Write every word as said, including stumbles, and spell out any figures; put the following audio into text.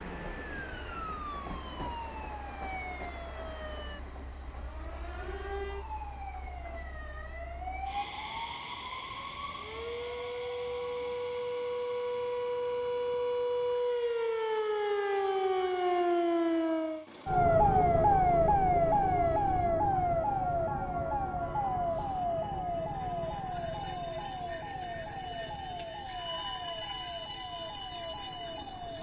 (no speech)